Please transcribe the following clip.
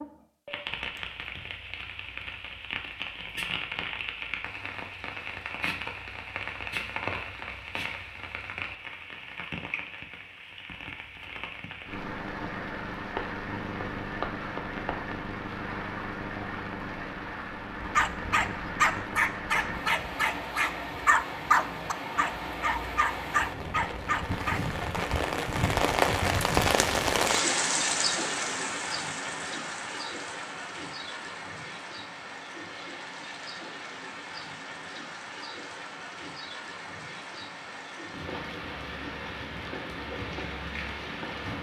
(no speech)